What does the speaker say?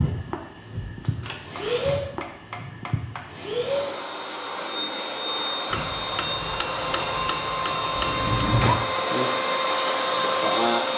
Baka